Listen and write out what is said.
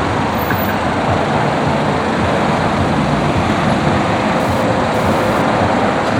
(no speech)